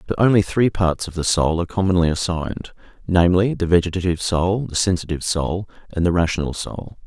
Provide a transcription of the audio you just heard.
but only 3 parts of the soul are commonly assigned, namely the vegetative soul, the sensitive soul, and the rational soul.